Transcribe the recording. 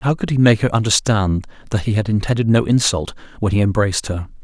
How could he make her understand that he had intended no insult when he embraced her?